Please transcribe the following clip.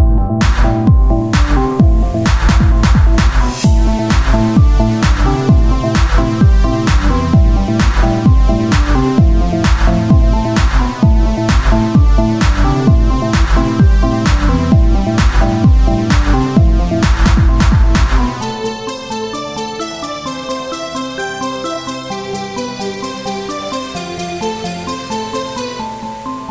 (no speech)